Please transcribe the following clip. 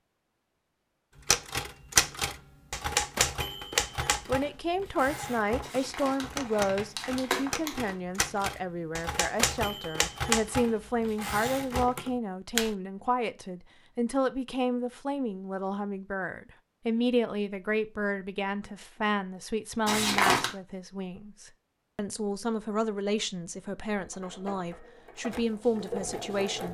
When it came towards night, a storm arose, and the two companions sought everywhere for a shelter. They had seen the flaming heart of the volcano tamed and quieted until it became the flaming little hummingbird. Immediately the great bird began to fan the sweet-smelling mass with his wings. Or some of her other relations, if her parents are not alive, should be informed of her situation.